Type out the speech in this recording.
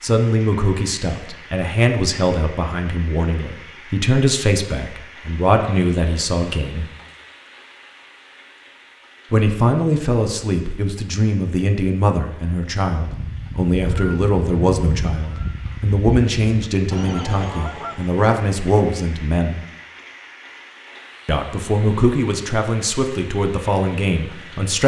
Suddenly Mukoki stopped, and a hand was held out behind him warningly. He turned his face back, and Rod knew that he saw game. When he finally fell asleep, it was to dream of the Indian mother and her child. Only after a little there was no child, and the woman changed into Minitaki, and the ravenous wolves into men. Not before Mukoki was traveling swiftly toward the fallen game,